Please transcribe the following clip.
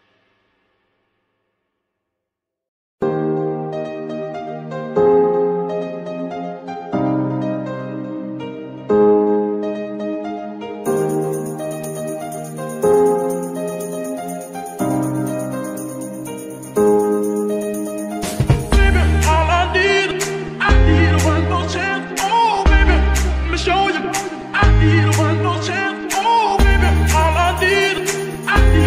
(no speech)